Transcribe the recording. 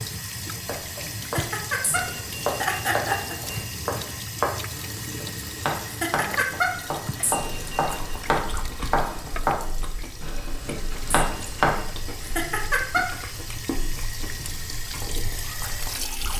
(no speech)